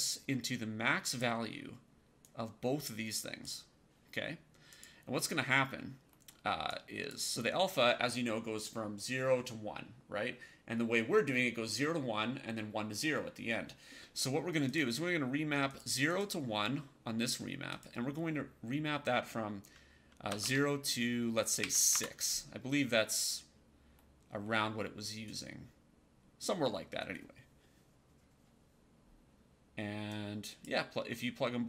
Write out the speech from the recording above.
into the max value of both of these things, okay? And what's going to happen is, so the alpha, as you know, goes from 0 to 1, right? And the way we're doing it goes 0 to 1 and then 1 to 0 at the end. So what we're going to do is we're going to remap 0 to 1 on this remap, and we're going to remap that from 0 to, let's say, 6. I believe that's around what it was using. Somewhere like that anyway. And yeah, if you plug them